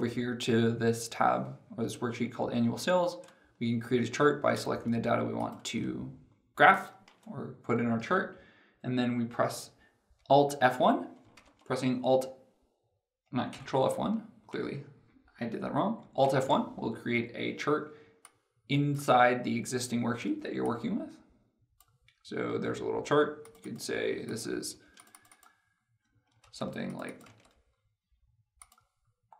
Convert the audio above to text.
We're here to this tab or this worksheet called annual sales. We can create a chart by selecting the data we want to graph or put in our chart. And then we press Alt F1, pressing Control F1, clearly I did that wrong. Alt F1 will create a chart inside the existing worksheet that you're working with. So there's a little chart. You could say this is something like